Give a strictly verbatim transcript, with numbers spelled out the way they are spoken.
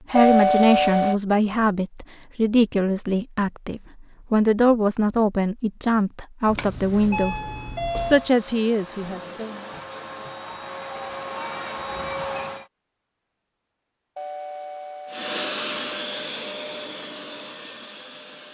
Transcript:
Her imagination was by habit ridiculously active. When the door was not open, it jumped out of the window. Such as he is, who has so...